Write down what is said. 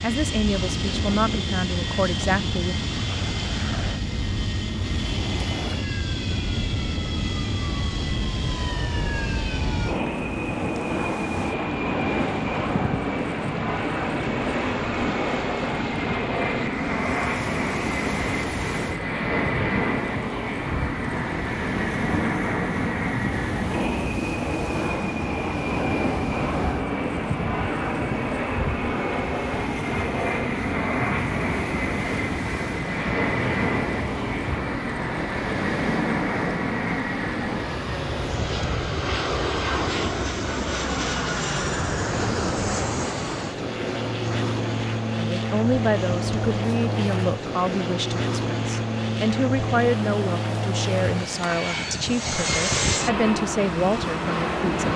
as this amiable speech will not be found in accord exactly with only by those who could read in a look all he wished to express, and who required no welcome to share in the sorrow of its chief purpose had been to save Walter from the fruits of